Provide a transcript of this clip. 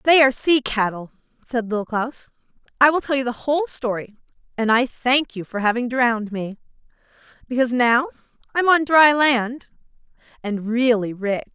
"They are sea cattle," said Little Klaus. "I will tell you the whole story, and I thank you for having drowned me, because now I'm on dry land and really rich."